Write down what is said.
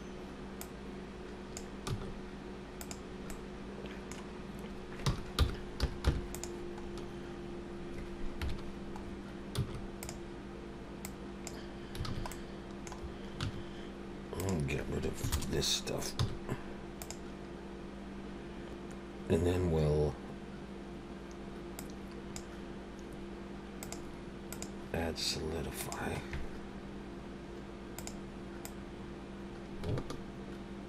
Get rid of this stuff, and then we'll add solidify.